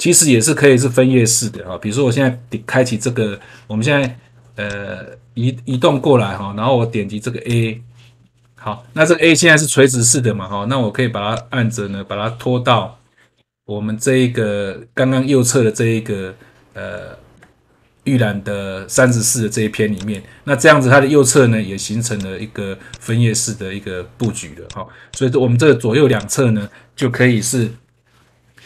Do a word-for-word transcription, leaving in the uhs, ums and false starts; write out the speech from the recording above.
其实也是可以是分页式的哈。比如说我现在开启这个，我们现在呃移移动过来哈，然后我点击这个 A， 好，那这个 A 现在是垂直式的嘛哈，那我可以把它按着呢，把它拖到我们这一个刚刚右侧的这一个呃预览的三十四的这一篇里面，那这样子它的右侧呢也形成了一个分页式的一个布局了哈，所以我们这个左右两侧呢就可以是